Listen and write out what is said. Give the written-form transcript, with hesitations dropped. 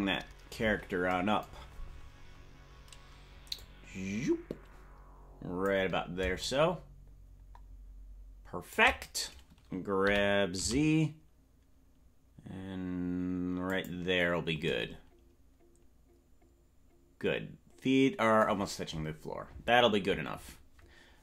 that character on up. Right about there, so. Perfect. Grab Z. And right there will be good. Good. Feet are almost touching the floor. That'll be good enough.